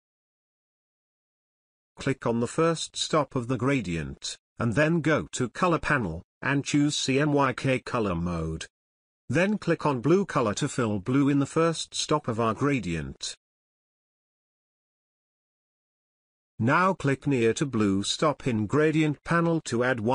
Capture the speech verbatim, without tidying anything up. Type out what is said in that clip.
Click on the first stop of the gradient, and then go to Color panel, and choose C M Y K Color Mode. Then click on Blue Color to fill blue in the first stop of our gradient. Now click near to Blue Stop in Gradient panel to add one